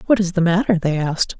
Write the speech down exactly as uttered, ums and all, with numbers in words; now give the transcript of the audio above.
"What is the matter?" they asked.